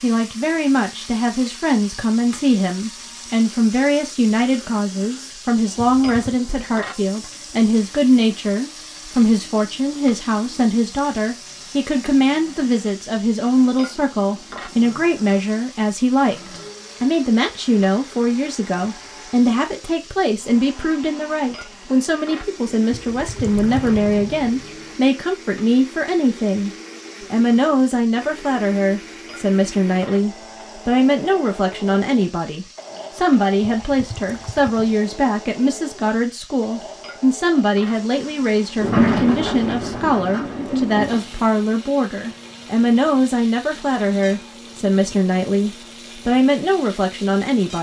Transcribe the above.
He liked very much to have his friends come and see him, and from various united causes, from his long residence at Hartfield, and his good nature, from his fortune, his house, and his daughter, he could command the visits of his own little circle, in a great measure, as he liked. I made the match, 4 years ago, and to have it take place and be proved in the right, when so many people said Mr. Weston would never marry again, may comfort me for anything. Emma knows I never flatter her, said Mr. Knightley, but I meant no reflection on anybody. Somebody had placed her, several years back, at Mrs. Goddard's school, and somebody had lately raised her from the condition of scholar to that of parlour boarder. Emma knows I never flatter her, said Mr. Knightley, but I meant no reflection on anybody.